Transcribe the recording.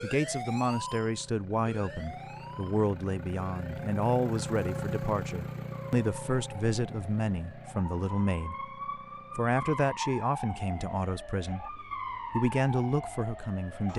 The gates of the monastery stood wide open. The world lay beyond, and all was ready for departure. Only the first visit of many from the little maid. For after that she often came to Otto's prison, who began to look for her coming from day